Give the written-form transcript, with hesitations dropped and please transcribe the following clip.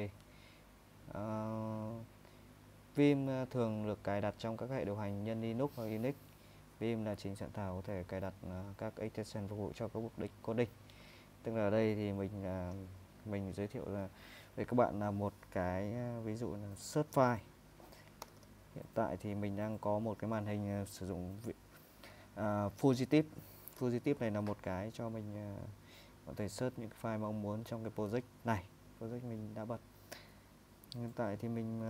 Vim thường được cài đặt trong các hệ điều hành nhân Linux hoặc Unix. Vim là trình soạn thảo có thể cài đặt các extension phục vụ cho các mục đích coding. Tức là ở đây thì mình giới thiệu là với các bạn là một cái ví dụ là search file. Hiện tại thì mình đang có một cái màn hình sử dụng Fugitive. Fugitive này là một cái cho mình có thể search những file mong muốn trong cái project này. Project mình đã bật. Hiện tại thì mình